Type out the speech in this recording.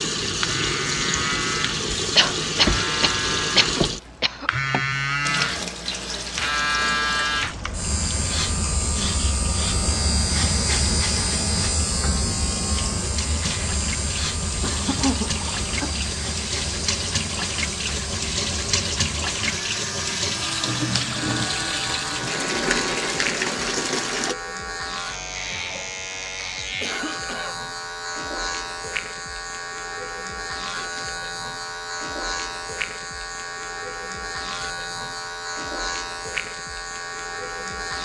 (no speech)